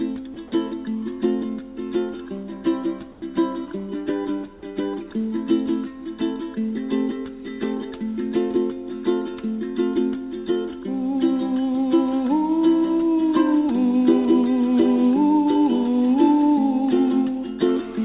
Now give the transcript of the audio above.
(no speech)